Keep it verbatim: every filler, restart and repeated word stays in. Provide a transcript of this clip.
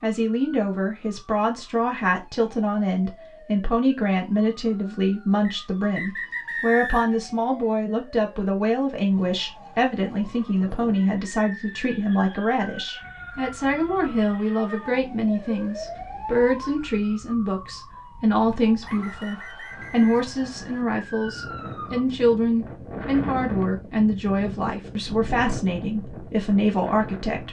As he leaned over, his broad straw hat tilted on end, and Pony Grant meditatively munched the brim, whereupon the small boy looked up with a wail of anguish, evidently thinking the pony had decided to treat him like a radish. At Sagamore Hill we love a great many things, birds and trees and books, and all things beautiful, and horses and rifles, and children, and hard work, and the joy of life. Were fascinating, if a naval architect